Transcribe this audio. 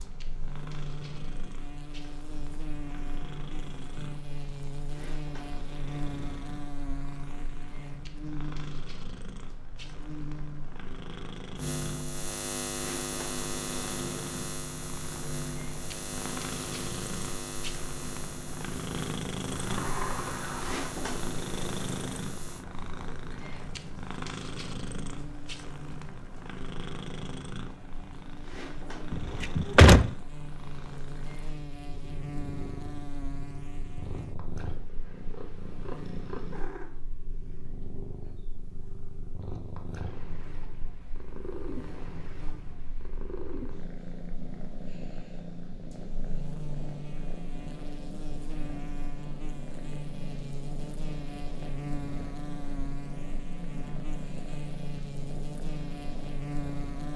(no speech)